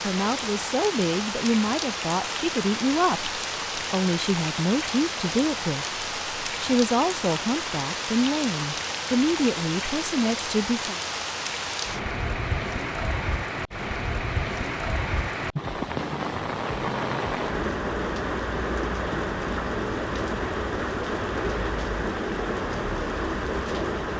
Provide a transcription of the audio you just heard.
Her mouth was so big that you might have thought she could eat you up, only she had no teeth to do it with. She was also humpbacked and lame. Immediately, Pussynette stood beside her.